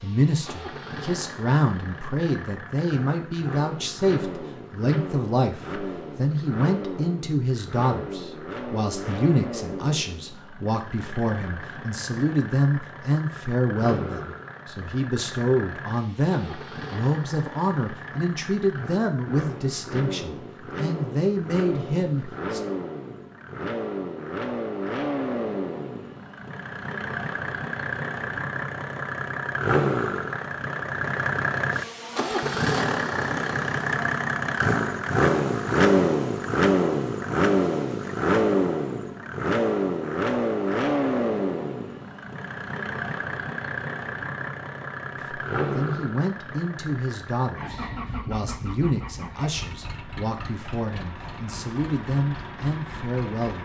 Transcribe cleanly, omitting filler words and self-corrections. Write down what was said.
The minister kissed ground and prayed that they might be vouchsafed length of life. Then he went into his daughters, whilst the eunuchs and ushers walked before him and saluted them and farewelled them. So he bestowed on them robes of honor and entreated them with distinction, and they made him into his daughters, whilst the eunuchs and ushers walked before him and saluted them and farewelled them.